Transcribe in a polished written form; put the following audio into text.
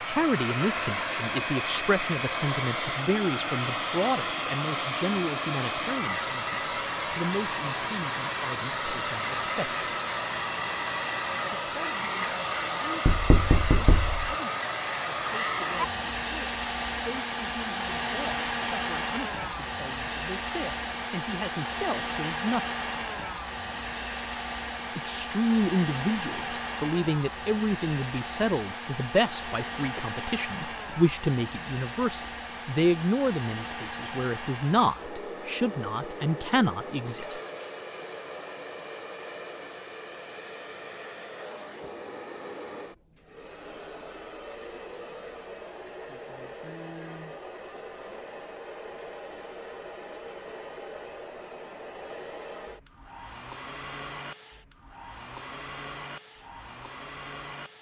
Parody in this connection is the expression of a sentiment that varies from the broadest and most general humanitarian sentiments to the most intense and ardent personal affection. As a part of the international movement of the late 70s that opposed the war in Syria, those to whom he was boss suffer an unabated tolerance of their fare, and he has himself gained nothing. Extreme individualists, believing that everything would be settled for the best by free competition, wish to make it universal. They ignore the many cases where it does not, should not, and cannot exist.